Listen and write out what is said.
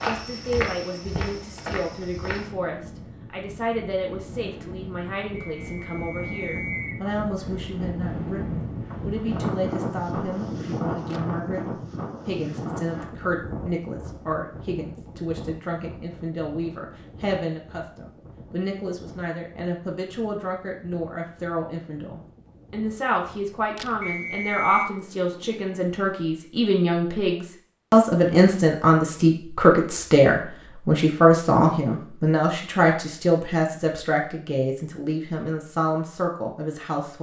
Just as daylight was beginning to steal through the green forest, I decided that it was safe to leave my hiding place and come over here. But I almost wish you had not written. Would it be too late to stop him if he wrote again, Margaret? Higgins instead of Kurt Nicholas, or Higgins, to which the drunken infidel Weaver had been accustomed. But Nicholas was neither an habitual drunkard nor a thorough infidel. In the South he is quite common, and there often steals chickens and turkeys, even young pigs. Pause of an instant on the steep, crooked stair when she first saw him, but now she tried to steal past his abstracted gaze and to leave him in the solemn circle of his household